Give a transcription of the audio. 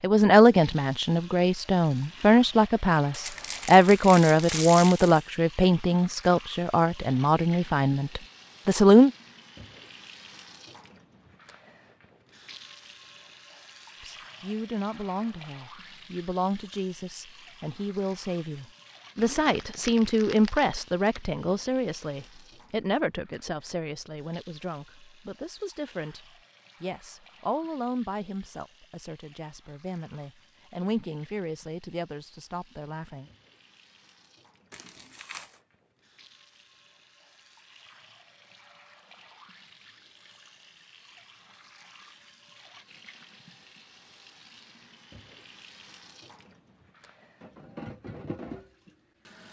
It was an elegant mansion of grey stone, furnished like a palace, every corner of it warm with the luxury of painting, sculpture, art, and modern refinement. The saloon You do not belong to her. You belong to Jesus, and he will save you. The sight seemed to impress the rectangle seriously. It never took itself seriously when it was drunk, but this was different. Yes, all alone by himself, asserted Jasper vehemently, and winking furiously to the others to stop their laughing.